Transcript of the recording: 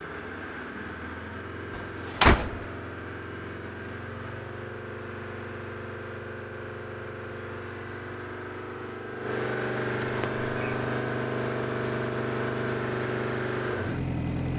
(no speech)